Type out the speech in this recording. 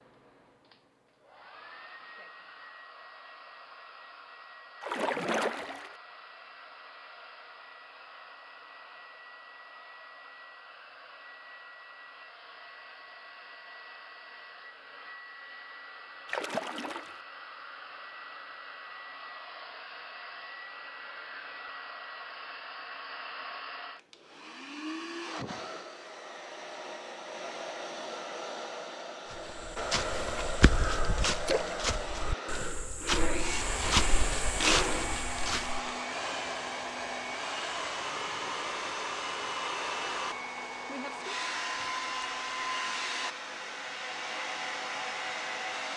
We have